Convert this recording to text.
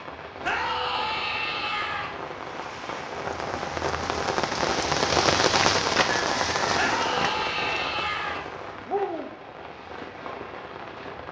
(no speech)